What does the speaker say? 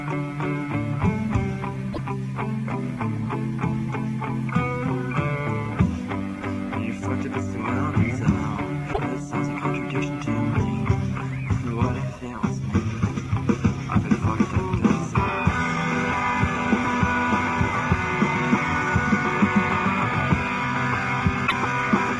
(no speech)